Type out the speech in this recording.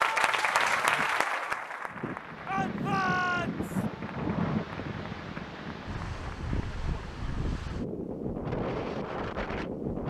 (no speech)